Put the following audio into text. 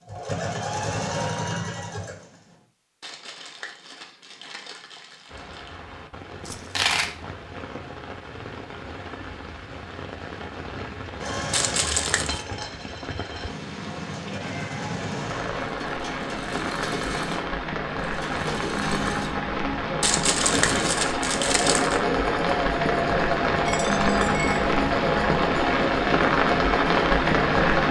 (no speech)